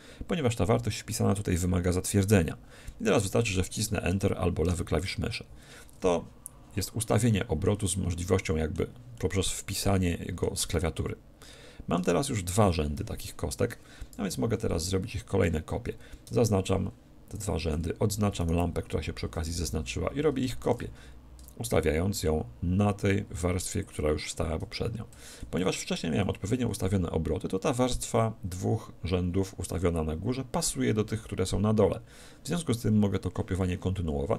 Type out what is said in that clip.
ponieważ ta wartość wpisana tutaj wymaga zatwierdzenia. I teraz wystarczy, że wcisnę Enter albo lewy klawisz myszy. To jest ustawienie obrotu z możliwością jakby poprzez wpisanie go z klawiatury. Mam teraz już 2 rzędy takich kostek, a więc mogę teraz zrobić ich kolejne kopie. Zaznaczam te 2 rzędy, odznaczam lampę, która się przy okazji zaznaczyła i robię ich kopię, ustawiając ją na tej warstwie, która już stała poprzednio. Ponieważ wcześniej miałem odpowiednio ustawione obroty, to ta warstwa 2 rzędów ustawiona na górze pasuje do tych, które są na dole. W związku z tym mogę to kopiowanie kontynuować